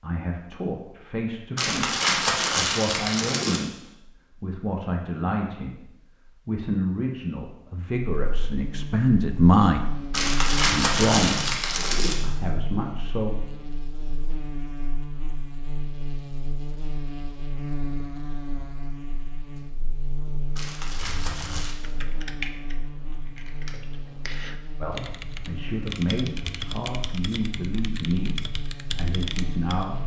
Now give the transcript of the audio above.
I have talked face to face with what I know in, with what I delight in, with an original, a vigorous and expanded mind. And from I have as much soul well, I should have made it hard for you to leave me, and it is now